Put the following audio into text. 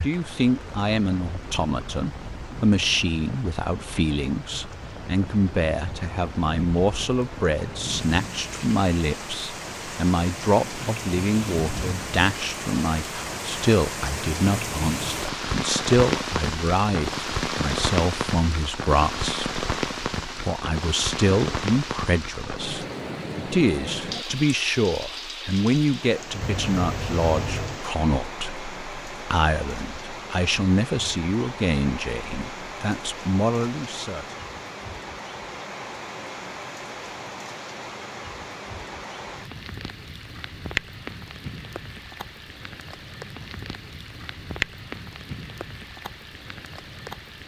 Do you think I am an automaton, a machine without feelings, and can bear to have my morsel of bread snatched from my lips, and my drop of living water dashed from my cup? Still I did not answer, and still I writhed myself from his grasp, for I was still incredulous. It is, to be sure, and when you get to Bitternut Lodge, Connaught, Ireland, I shall never see you again, Jane. That's morally certain.